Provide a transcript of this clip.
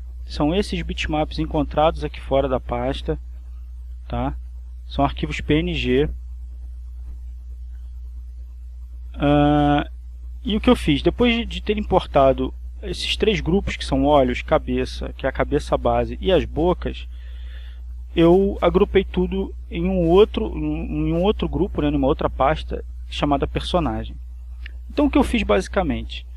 São esses bitmaps encontrados aqui fora da pasta, tá? São arquivos PNG. E o que eu fiz? Depois de ter importado esses 3 grupos, que são olhos, cabeça, que é a cabeça base, e as bocas, eu agrupei tudo em um outro grupo, né, numa outra pasta chamada personagem. Então o que eu fiz basicamente?